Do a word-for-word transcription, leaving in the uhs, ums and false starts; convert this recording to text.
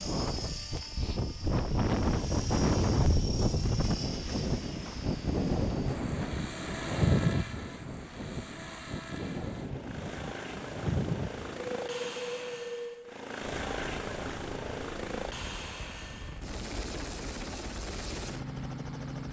(no speech)